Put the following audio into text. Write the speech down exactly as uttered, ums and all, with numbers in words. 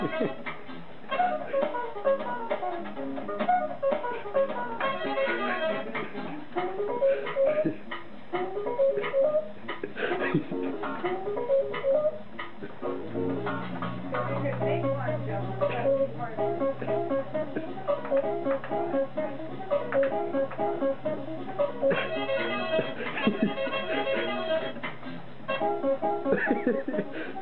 (no speech)